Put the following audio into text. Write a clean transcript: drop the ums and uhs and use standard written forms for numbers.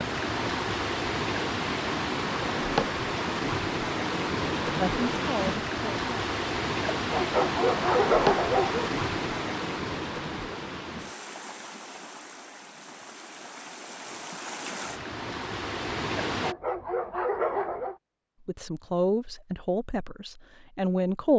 Nothing's cold. With some cloves and whole peppers, and when cold